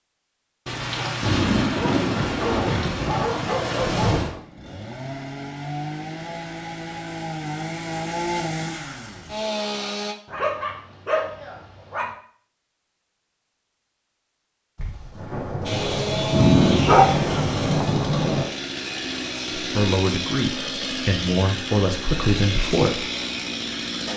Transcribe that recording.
Or lower degree, and more or less quickly than before.